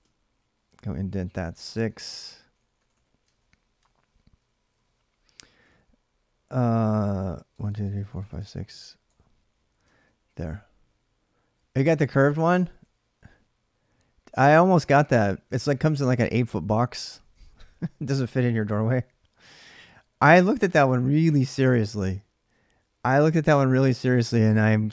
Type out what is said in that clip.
Go indent that 6. $1, 2, 3, 4, 5, 6. There. You got the curved one? I almost got that. It's like comes in like an 8-foot box. It doesn't fit in your doorway. I looked at that one really seriously. And I'm